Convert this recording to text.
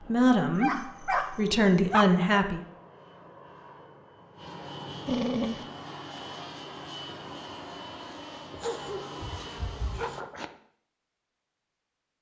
"Madam," returned the unhappy